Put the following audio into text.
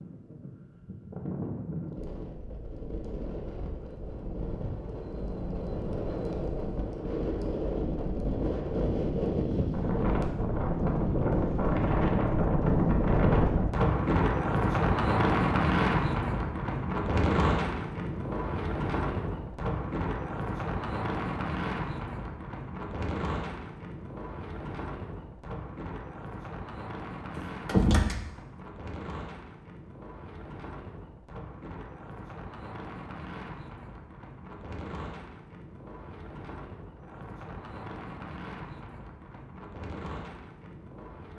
(no speech)